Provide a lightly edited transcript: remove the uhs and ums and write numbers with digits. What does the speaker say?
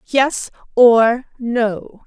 yes or no.